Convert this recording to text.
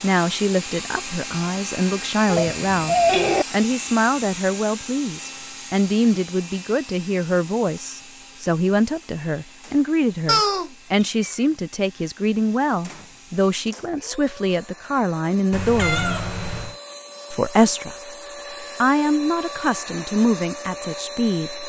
Now she lifted up her eyes and looked shyly at Ralph, and he smiled at her well pleased, and deemed it would be good to hear her voice. So he went up to her and greeted her, and she seemed to take his greeting well, though she glanced swiftly at the carline in the doorway. "For Estra, I am not accustomed to moving at such speed,"